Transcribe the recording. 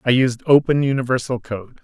I used Open Universal Code.